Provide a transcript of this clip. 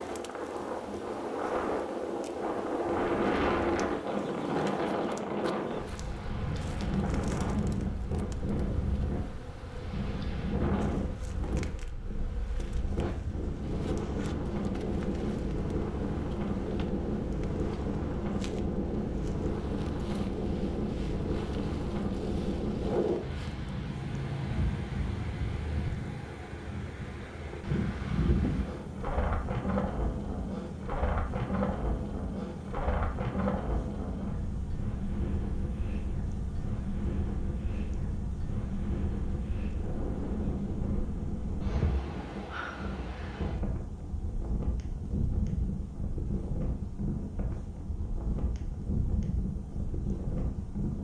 (no speech)